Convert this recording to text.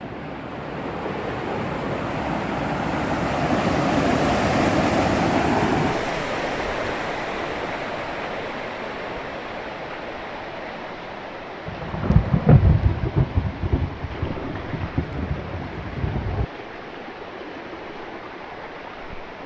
(no speech)